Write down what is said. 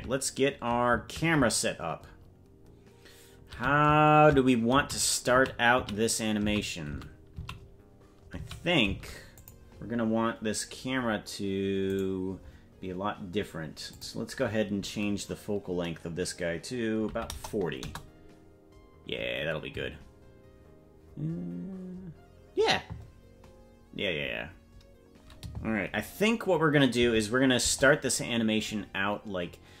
Let's get our camera set up. How do we want to start out this animation? I think we're going to want this camera to be a lot different. So let's go ahead and change the focal length of this guy to about 40. Yeah, that'll be good. Yeah. Alright, I think what we're going to do is we're going to start this animation out like